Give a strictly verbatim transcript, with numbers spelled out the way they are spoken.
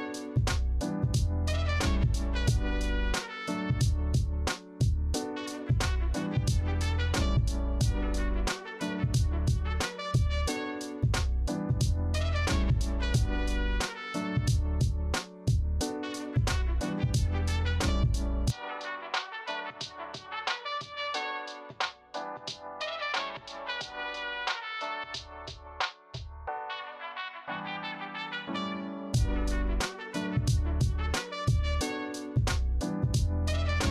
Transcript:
(no speech)